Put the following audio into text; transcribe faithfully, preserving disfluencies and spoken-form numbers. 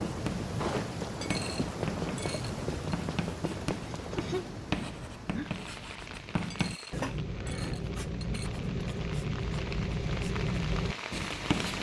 (no speech)